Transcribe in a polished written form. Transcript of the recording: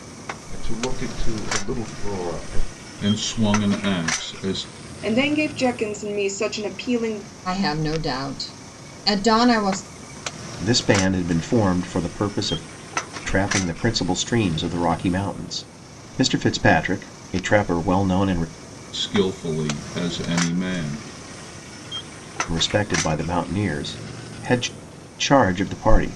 to look into a little drawer, and swung an axe and then gave Jenkins and me such an appealing... I have no doubt. At dawn I was... This band had been formed for the purpose of trapping the principal streams of the Rocky Mountains. Mr. Fitzpatrick, a trapper well known and skillfully as any man, respected by the mountaineers, had charge of the party.